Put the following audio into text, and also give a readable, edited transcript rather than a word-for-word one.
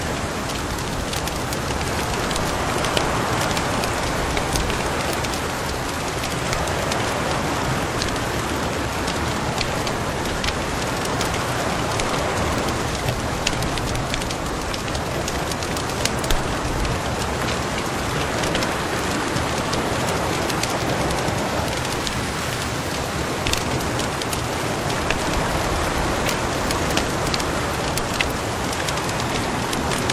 (no speech)